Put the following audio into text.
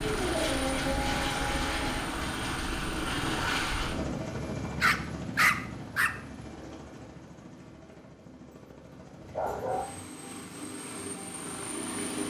(no speech)